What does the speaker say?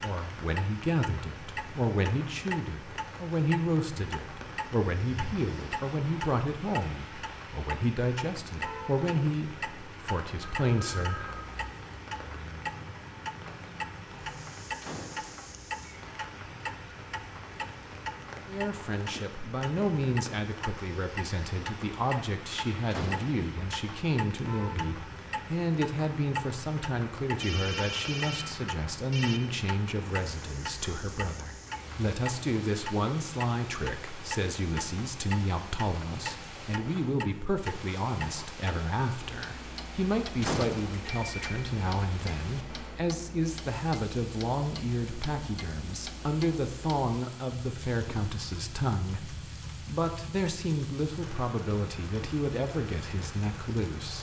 or when he gathered it, or when he chewed it, or when he roasted it, or when he peeled it, or when he brought it home, or when he digested it, or when he... For 'tis plain, sir, their friendship by no means adequately represented the object she had in view when she came to Milby, and it had been for some time clear to her that she must suggest a new change of residence to her brother. "Let us do this one sly trick," says Ulysses to Neoptolemus, "and we will be perfectly honest ever after." He might be slightly recalcitrant now and then, as is the habit of long-eared pachyderms under the thong of the fair countess's tongue, but there seemed little probability that he would ever get his neck loose.